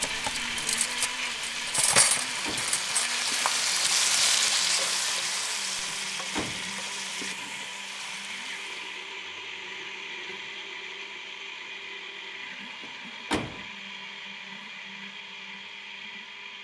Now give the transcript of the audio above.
(no speech)